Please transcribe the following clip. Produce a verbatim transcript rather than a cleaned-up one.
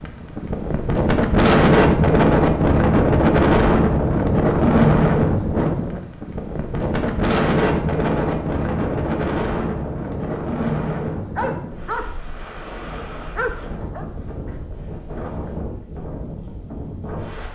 (no speech)